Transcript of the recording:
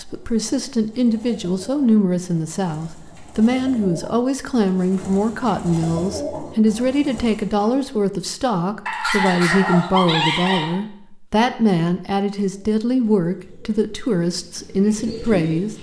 But persistent individual so numerous in the South, the man who is always clamoring for more cotton mills and is ready to take $1's worth of stock, provided he can borrow the dollar, that man added his deadly work to the tourist's innocent praise